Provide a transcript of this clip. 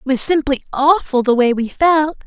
was simply awful the way we felt.